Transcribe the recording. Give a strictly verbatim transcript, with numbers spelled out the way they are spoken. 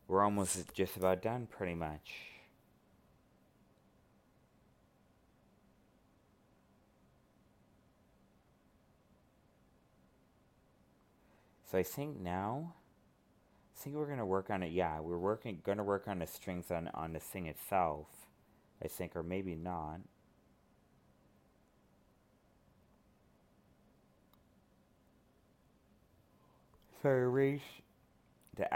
We're almost just about done, pretty much. So I think now, I think we're going to work on it. Yeah, we're working, going to work on the strings on, on the thing itself, I think, or maybe not. So erase